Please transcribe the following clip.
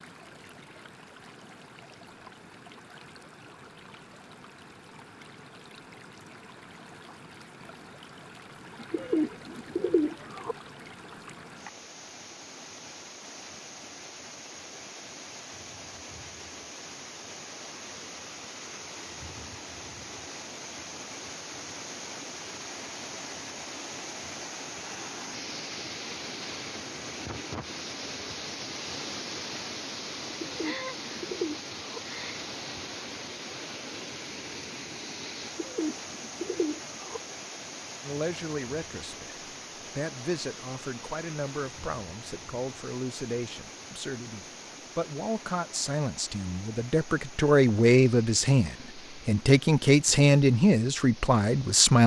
Leisurely retrospect, that visit offered quite a number of problems that called for elucidation, absurdity. But Walcott silenced him with a deprecatory wave of his hand, and taking Kate's hand in his, replied with smiling